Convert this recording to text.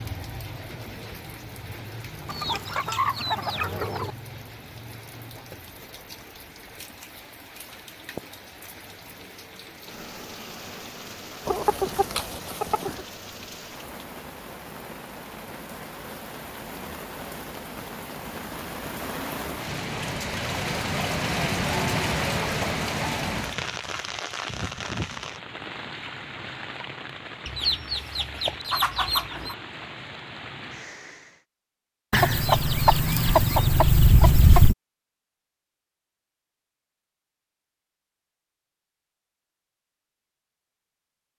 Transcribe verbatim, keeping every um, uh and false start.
(no speech)